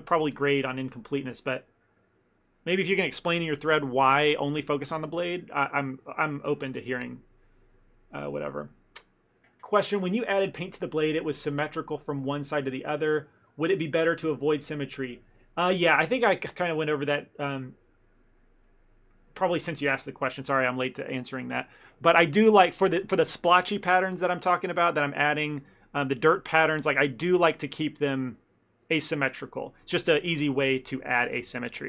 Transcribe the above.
probably grade on incompleteness, but maybe if you can explain in your thread why only focus on the blade, I'm open to hearing whatever. Question, when you added paint to the blade, it was symmetrical from one side to the other. Would it be better to avoid symmetry? Yeah, I think I kind of went over that probably since you asked the question. Sorry, I'm late to answering that. But I do like, for the splotchy patterns that I'm talking about, that I'm adding, the dirt patterns, like I do like to keep them asymmetrical. It's just an easy way to add asymmetry.